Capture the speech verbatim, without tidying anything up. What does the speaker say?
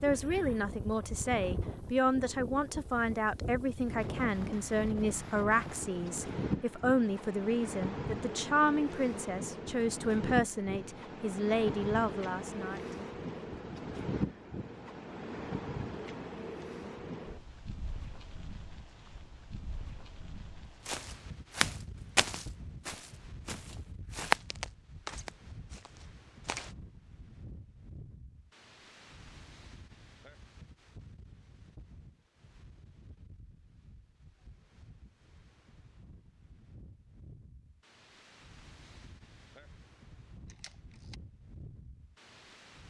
There's really nothing more to say, beyond that I want to find out everything I can concerning this Araxes, if only for the reason that the charming princess chose to impersonate his lady love last night.